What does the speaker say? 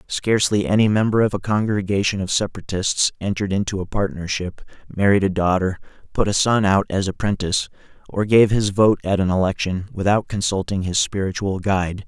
Scarcely any member of a congregation of separatists entered into a partnership, married a daughter, put a son out as apprentice, or gave his vote at an election without consulting his spiritual guide,